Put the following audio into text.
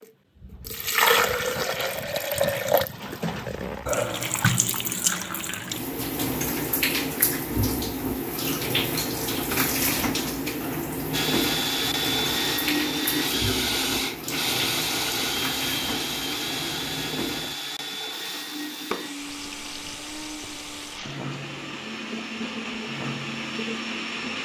(no speech)